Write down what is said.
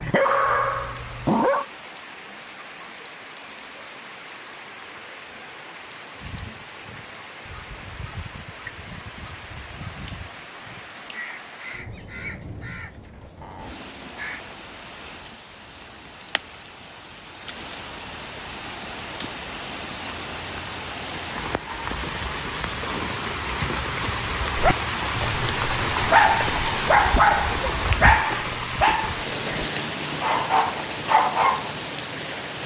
(no speech)